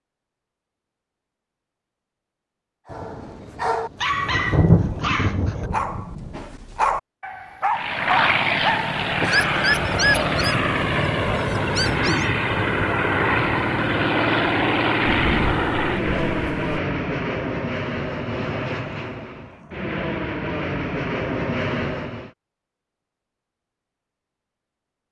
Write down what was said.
(no speech)